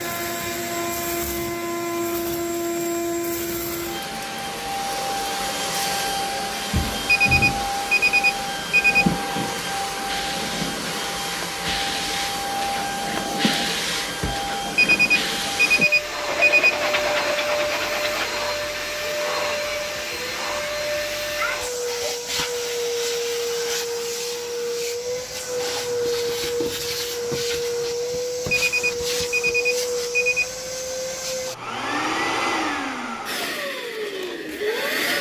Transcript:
(no speech)